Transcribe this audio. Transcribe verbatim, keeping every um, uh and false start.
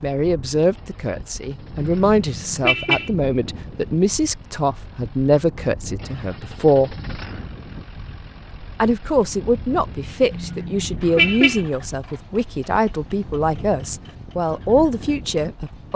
Mary observed the curtsy and reminded herself at the moment that Missus Toff had never curtsied to her before. And of course it would not be fit that you should be amusing yourself with wicked idle people like us, while all the future of